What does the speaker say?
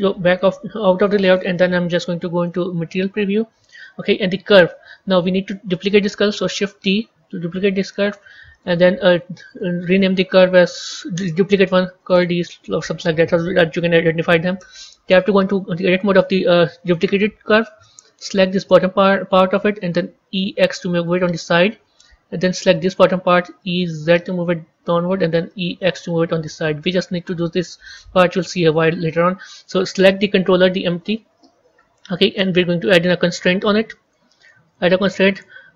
back out of the layout, and then I'm just going to go into material preview. Okay, and the curve, now we need to duplicate this curve, so Shift T to duplicate this curve, and then rename the curve as duplicate one, curve D or something like that, so that you can identify them. You have to go into the edit mode of the duplicated curve, select this bottom part of it, and then EX to move it on the side, and then select this bottom part, EZ to move it downward, and then EX to move it on the side. We just need to do this part, you'll see a while later on. So select the controller, the empty. Okay, and we're going to add in a constraint on it. Add a constraint.